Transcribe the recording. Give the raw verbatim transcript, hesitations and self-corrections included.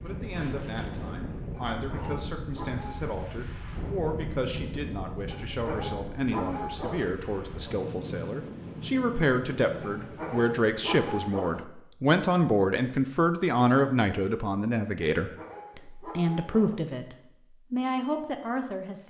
But at the end of that time, either because circumstances had altered, or because she did not wish to show herself any longer severe towards the skilful sailor, she repaired to Deptford, where Drake's ship was moored, went on board, and conferred the honour of knighthood upon the navigator. And approved of it. May I hope that Arthur has